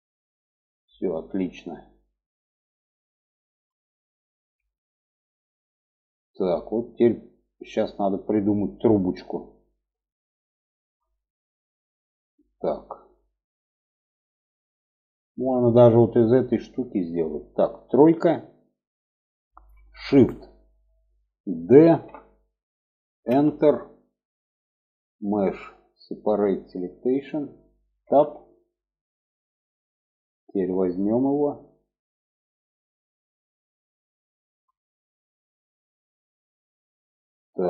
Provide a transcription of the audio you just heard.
Все отлично. Так, вот теперь сейчас надо придумать трубочку. Так. Можно даже вот из этой штуки сделать. Так, тройка. Shift D. Enter. Mesh. Separate Selection. Tab. Теперь возьмем его.